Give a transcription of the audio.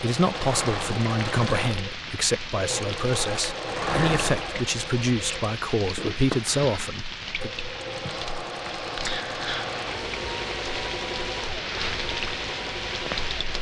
It is not possible for the mind to comprehend, except by a slow process, any effect which is produced by a cause repeated so often that